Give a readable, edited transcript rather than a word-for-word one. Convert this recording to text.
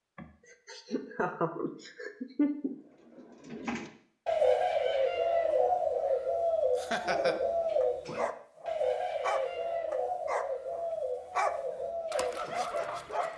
(no speech)